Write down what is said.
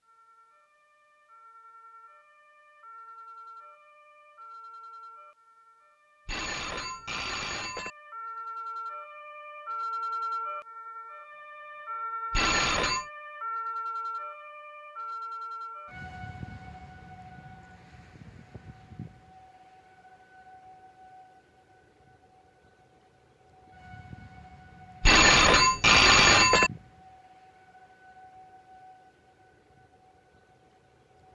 (no speech)